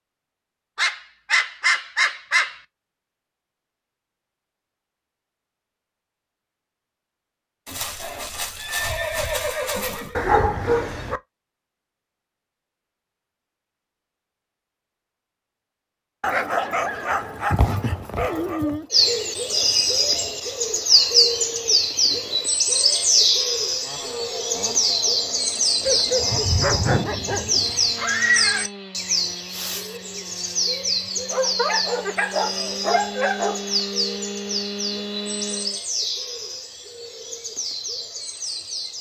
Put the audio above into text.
(no speech)